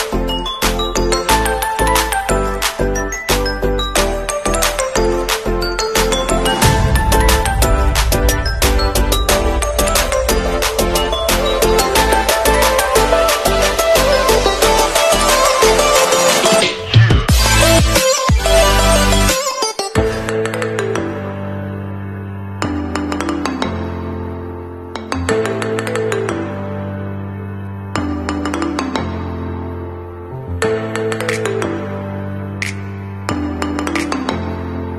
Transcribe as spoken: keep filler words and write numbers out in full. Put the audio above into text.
(no speech)